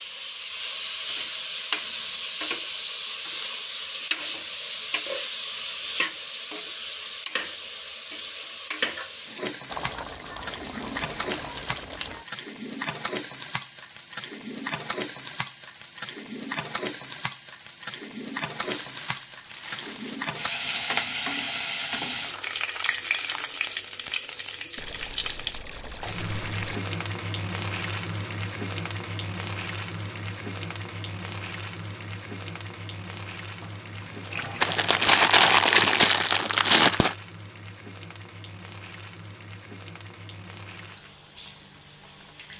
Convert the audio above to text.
(no speech)